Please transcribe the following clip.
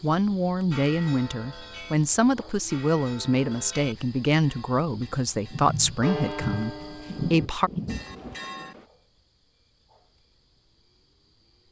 One warm day in winter, when some of the pussy willows made a mistake and began to grow because they thought spring had come,